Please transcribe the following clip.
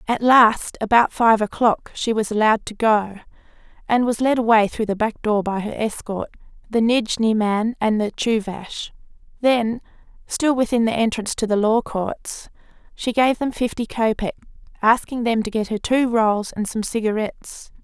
At last, about 5 o'clock, she was allowed to go, and was led away through the back door by her escort, the Nizhny man and the Chuvash. Then, still within the entrance to the law courts, she gave them 50 kopek, asking them to get her 2 rolls and some cigarettes.